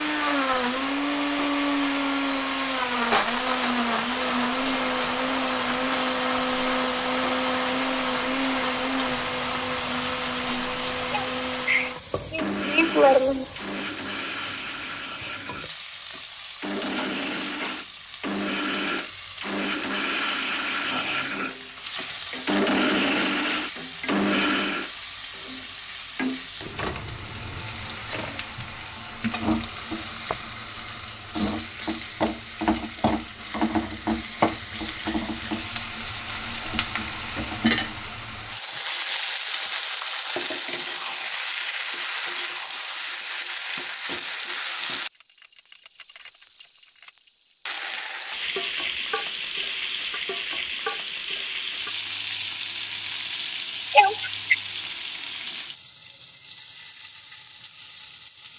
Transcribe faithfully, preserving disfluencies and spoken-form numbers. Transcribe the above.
(no speech)